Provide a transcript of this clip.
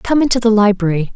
Come into the library.